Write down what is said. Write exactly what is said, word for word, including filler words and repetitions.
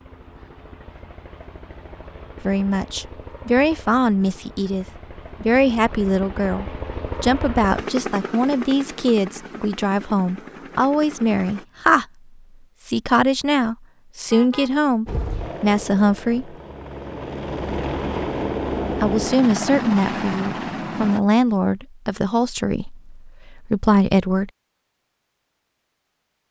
Very much. Very fond, Missy Edith. Very happy little girl. Jump about just like one of these kids we drive home. Always merry. Ha! See cottage now. Soon get home, Massa Humphrey. I will soon ascertain that for you from the landlord of the hostelry, replied Edward.